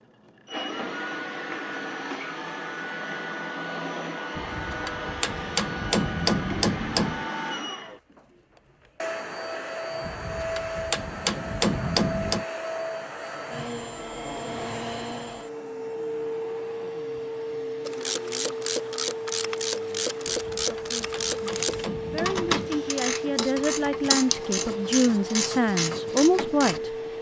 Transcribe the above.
Very indistinctly, I see a desert like landscape of dunes and sands, almost white.